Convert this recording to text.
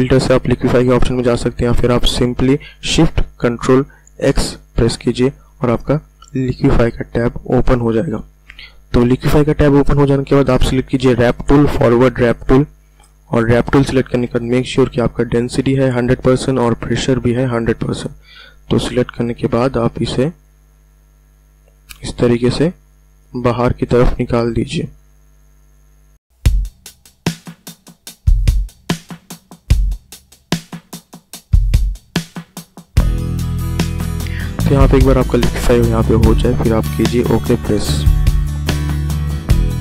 Filter से आप liquefy के ऑप्शन में जा सकते हैं, फिर आप simply shift control x press कीजिए और आपका लिक्विफाई का टैब ओपन हो जाएगा। तो लिक्विफाई का टैब ओपन हो जाने के बाद आप सिलेक्ट कीजिए rap tool, forward rap tool, और रैप टूल सिलेक्ट करने के बाद मेक श्योर कि आपका डेंसिटी है 100% और प्रेशर भी है 100%। तो सिलेक्ट करने के बाद आप इसे इस तरीके से बाहर की तरफ निकाल दीजिए। तो यहाँ पे एक बार आपका लिक्विफाई यहाँ पे हो जाए, फिर आप कीजिए ओके प्रेस।